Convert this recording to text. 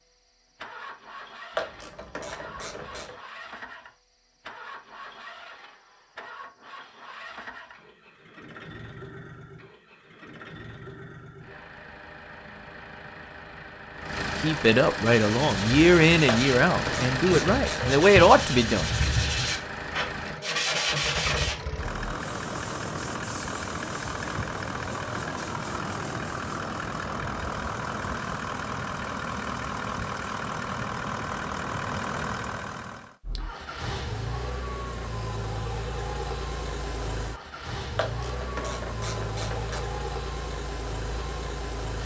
Keep it up right along, year in and year out, and do it right, the way it ought to be done.